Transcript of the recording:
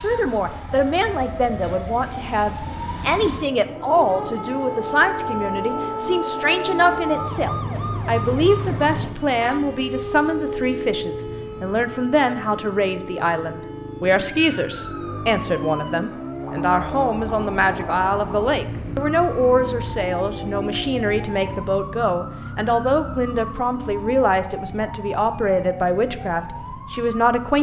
Furthermore, that a man like Benda would want to have anything at all to do with the science community seems strange enough in itself. I believe the best plan will be to summon the 3 fishes and learn from them how to raise the island. "We are Skeezers," answered one of them, "and our home is on the magic isle of the lake." There were no oars or sails, no machinery to make the boat go, and although Glinda promptly realized it was meant to be operated by witchcraft, she was not acquainted